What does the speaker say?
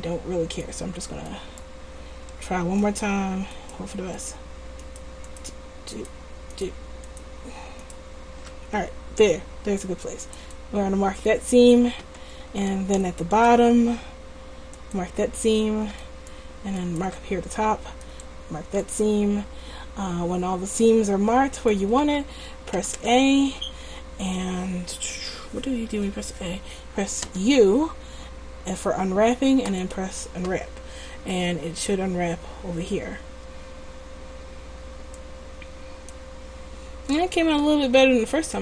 don't really care. So I'm just gonna try one more time, hope for the best. Alright, there's a good place. We're gonna mark that seam, and then at the bottom mark that seam, and then mark up here at the top, mark that seam. When all the seams are marked where you want it, press A, and what do you do when you press A? Press U and for unwrapping, and then press unwrap, and it should unwrap over here. And it came out a little bit better than the first time.